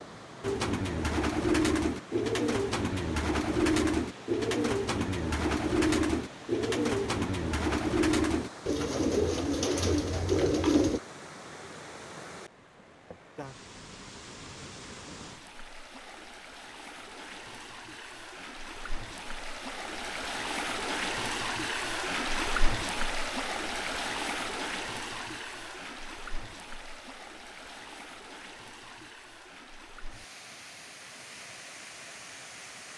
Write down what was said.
(no speech)